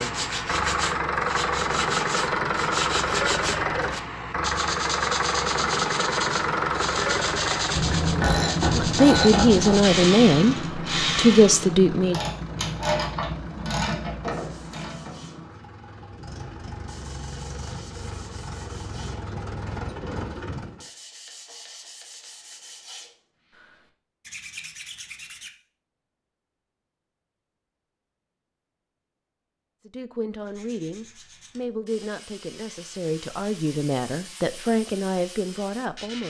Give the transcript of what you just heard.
Thank God he is another man. To this the Duke made. The Duke went on reading. Mabel did not think it necessary to argue the matter that Frank and I have been brought up almost